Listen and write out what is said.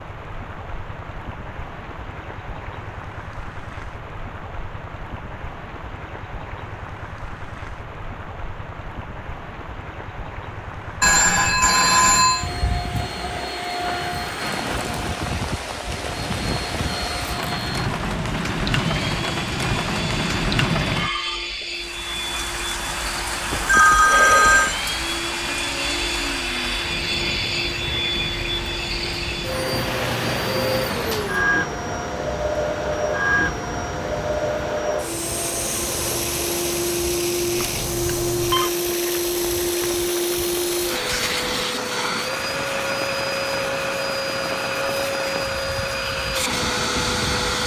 (no speech)